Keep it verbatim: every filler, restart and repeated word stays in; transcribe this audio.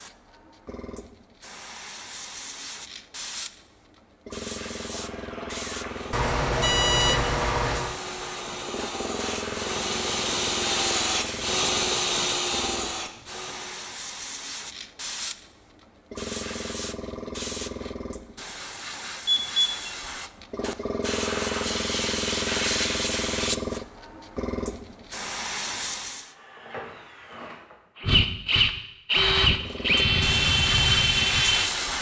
(no speech)